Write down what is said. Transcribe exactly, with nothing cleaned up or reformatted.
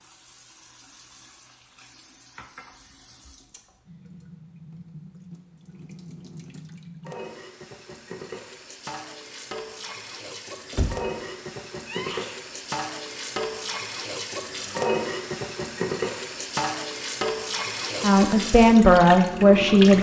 Out of Bamborough, where she had